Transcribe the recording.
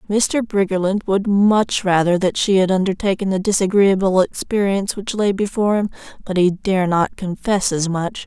Mr. Briggerland would much rather that she had undertaken the disagreeable experience which lay before him, but he dare not confess as much.